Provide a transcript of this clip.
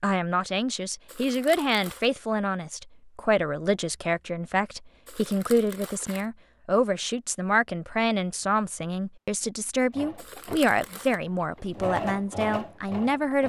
I am not anxious. He's a good hand, faithful and honest. Quite a religious character, in fact," he concluded with a sneer. "Overshoots the mark in praying and psalm singing." "Is to disturb you? We are a very moral people at Mansdale. I never heard of